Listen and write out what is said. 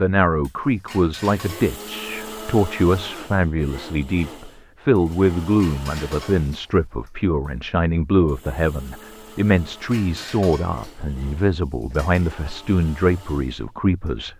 The narrow creek was like a ditch, tortuous, fabulously deep, filled with gloom under the thin strip of pure and shining blue of the heaven. Immense trees soared up, invisible behind the festooned draperies of creepers.